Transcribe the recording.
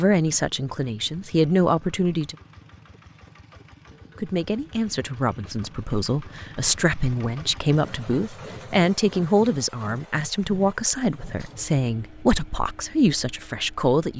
any such inclinations, he had no opportunity to could make any answer to Robinson's proposal. A strapping wench came up to Booth, and, taking hold of his arm, asked him to walk aside with her, saying, "What a pox, are you such a fresh coal that you